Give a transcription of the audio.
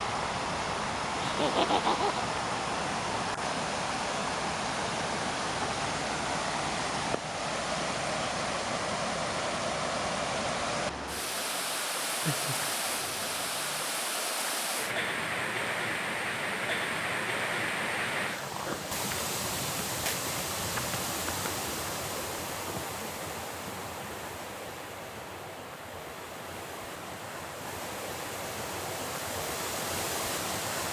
(no speech)